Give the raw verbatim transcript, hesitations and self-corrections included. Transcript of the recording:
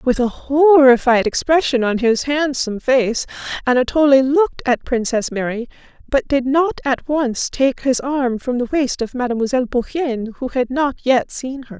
with a horrified expression on his handsome face, Anatole looked at Princess Mary, but did not at once take his arm from the waist of Mademoiselle Bourienne, who had not yet seen her.